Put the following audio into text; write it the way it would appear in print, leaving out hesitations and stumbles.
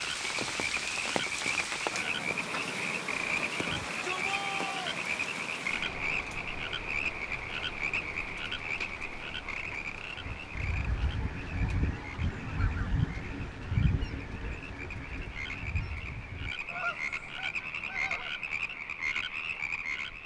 (no speech)